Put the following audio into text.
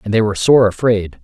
and they were sore afraid.